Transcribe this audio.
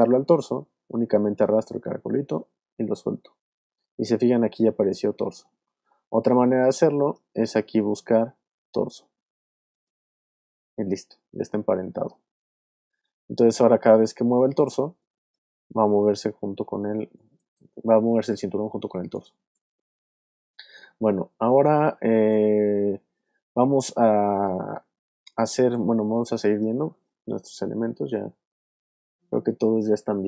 darlo al torso, únicamente arrastro el caracolito y lo suelto. Y se fijan, aquí ya apareció torso. Otra manera de hacerlo es aquí buscar torso. Y listo, ya está emparentado. Entonces ahora cada vez que mueva el torso, va a moverse el cinturón junto con el torso. Bueno, ahora vamos a seguir viendo nuestros elementos. Ya creo que todos ya están bien.